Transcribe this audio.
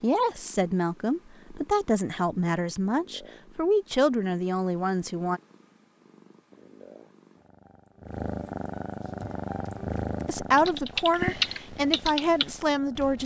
"Yes," said Malcolm, "but that doesn't help matters much, for we children are the only ones who want this out of the corner, and if I hadn't slammed the door